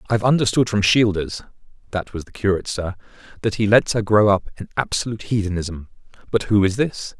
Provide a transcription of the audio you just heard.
I've understood from Shielders, that was the curate, sir, that he lets her grow up in absolute heathenism. But who is this?